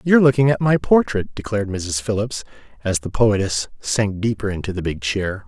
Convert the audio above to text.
"You're looking at my portrait," declared Mrs. Phillips, as the poetess sank deeper into the big chair.